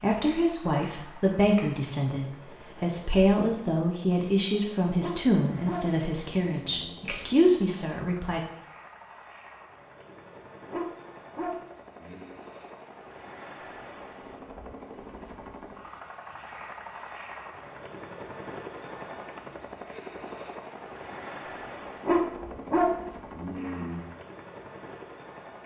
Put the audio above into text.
After his wife, the banker, descended, as pale as though he had issued from his tomb instead of his carriage. "Excuse me, sir," replied